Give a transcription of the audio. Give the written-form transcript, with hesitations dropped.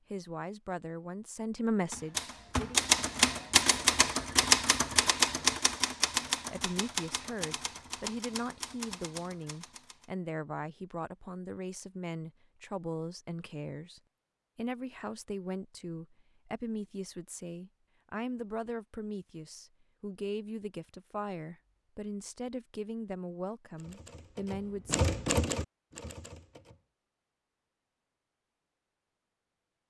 His wise brother once sent him a message. Epimetheus heard, but he did not heed the warning, and thereby he brought upon the race of men troubles and cares. In every house they went to, Epimetheus would say, "I am the brother of Prometheus, who gave you the gift of fire." But instead of giving them a welcome, the men would say,